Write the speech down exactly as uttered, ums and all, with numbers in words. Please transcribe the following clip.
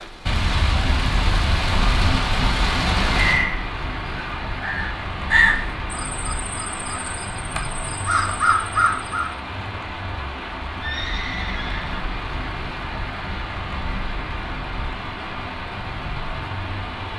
(no speech)